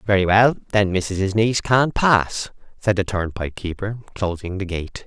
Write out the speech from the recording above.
"Very well, then Mrs. niece can't pass," said the turnpike keeper, closing the gate.